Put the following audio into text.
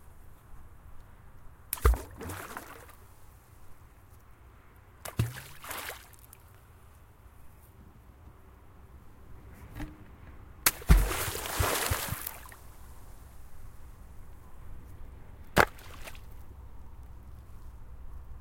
(no speech)